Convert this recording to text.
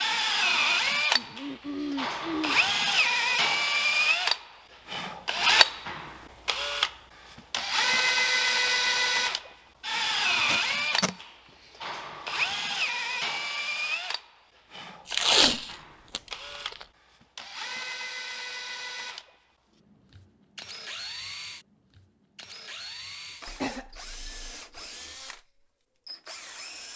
(no speech)